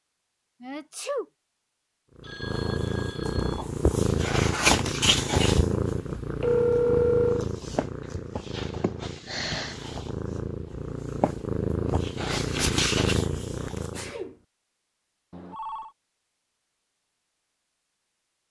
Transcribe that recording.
Achoo!